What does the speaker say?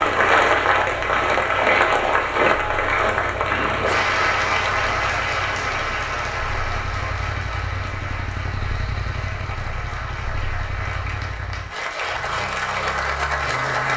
(no speech)